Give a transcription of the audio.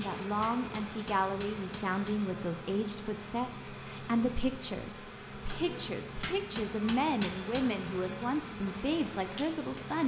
that long, empty gallery resounding with those aged footsteps, and the pictures of men and women who had once been babes like her little son